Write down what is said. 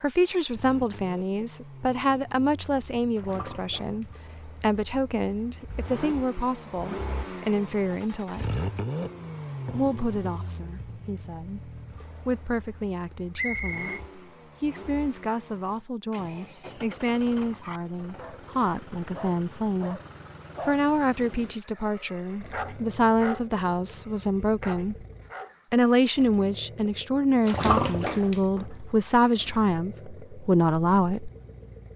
Her features resembled Fanny's, but had a much less amiable expression, and betokened, if the thing were possible, an inferior intellect. "We'll put it off, sir," he said, with perfectly acted cheerfulness. He experienced gusts of awful joy, expanding in his heart and hot like a fanned flame. For an hour after Peachy's departure, the silence of the house was unbroken, an elation in which an extraordinary softness mingled with savage triumph would not allow it.